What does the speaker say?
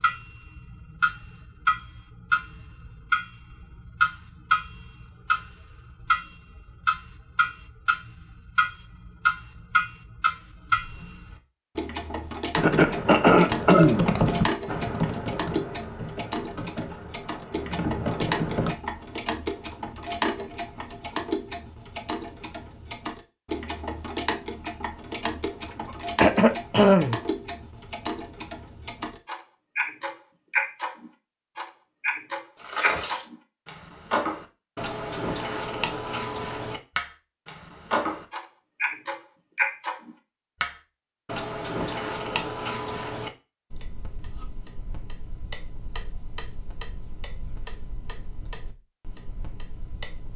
(no speech)